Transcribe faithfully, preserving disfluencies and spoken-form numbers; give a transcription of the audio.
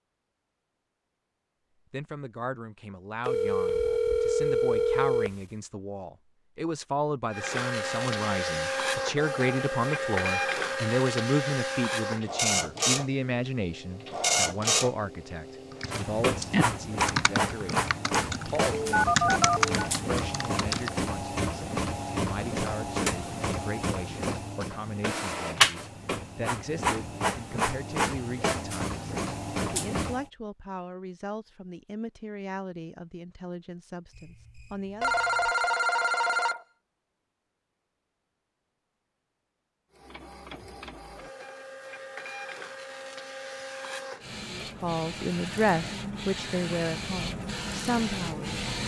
Then from the guardroom came a loud yawn to send the boy cowering against the wall. It was followed by the sound of someone rising. A chair grated upon the floor, and there was a movement of feet within the chamber. Even the imagination, that wonderful architect, with all its tendencies and exaggeration, called for the expression and measured quantities, the mighty tower of the great glacier, or combination of glaciers, that existed in comparatively recent times. The intellectual power results from the immateriality of the intelligent substance. On the other falls in the dress which they wear at home. Some powers